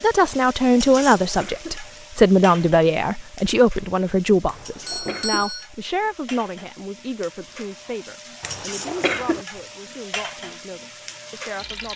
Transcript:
"Let us now turn to another subject," said Madame de Belliere, and she opened one of her jewel boxes. Now, the Sheriff of Nottingham was eager for the King's favour, and the deeds of Robin Hood were soon brought to his notice. The Sheriff of Nottingham